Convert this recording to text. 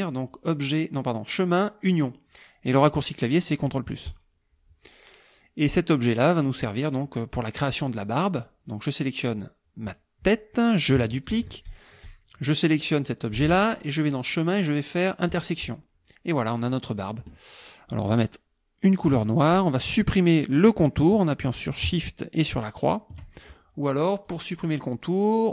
donc chemin union. Et le raccourci clavier, c'est CTRL+. Et cet objet-là va nous servir donc pour la création de la barbe. Donc je sélectionne ma tête, je la duplique, je sélectionne cet objet-là, et je vais dans chemin et je vais faire intersection. Et voilà, on a notre barbe. Alors on va mettre une couleur noire, on va supprimer le contour en appuyant sur Shift et sur la croix. Ou alors, pour supprimer le contour,